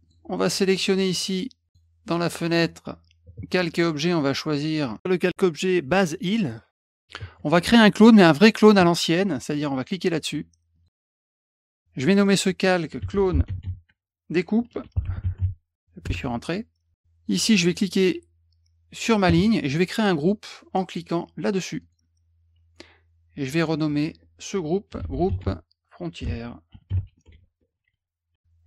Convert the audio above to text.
On va sélectionner ici, dans la fenêtre calque et objet, on va choisir le calque objet base île. On va créer un clone, mais un vrai clone à l'ancienne, c'est-à-dire on va cliquer là-dessus. Je vais nommer ce calque clone découpe. J'appuie sur Entrée. Ici, je vais cliquer sur ma ligne et je vais créer un groupe en cliquant là-dessus. Et je vais renommer ce groupe frontière.